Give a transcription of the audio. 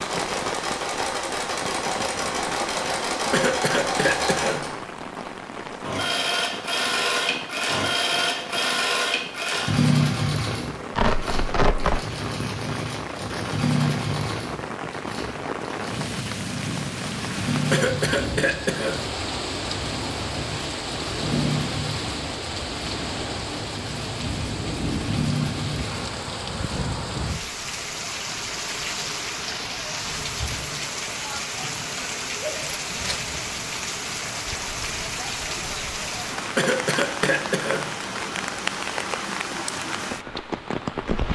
(no speech)